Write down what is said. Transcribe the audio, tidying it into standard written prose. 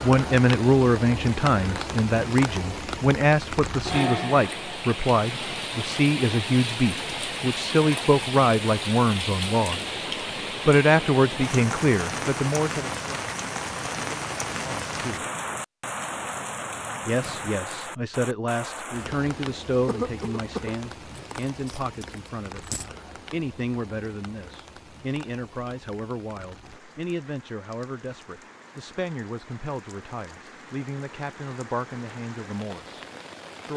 One eminent ruler of ancient times in that region, when asked what the sea was like, replied, "The sea is a huge beast, which silly folk ride like worms on logs." But it afterwards became clear that the Moors had Yes, I said at last, returning to the stove and taking my stand, hands in pockets in front of it. Anything were better than this. Any enterprise, however wild, any adventure, however desperate. The Spaniard was compelled to retire, leaving the captain of the bark in the hands of the Moors.